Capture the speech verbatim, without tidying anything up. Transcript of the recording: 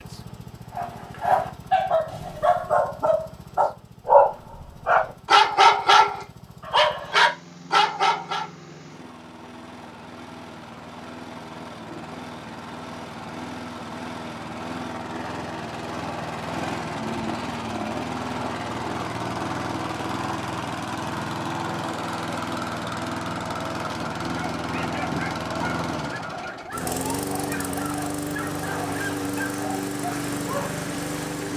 (no speech)